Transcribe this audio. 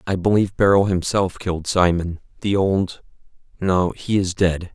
I believe Beryl himself killed Simon. No, he is dead.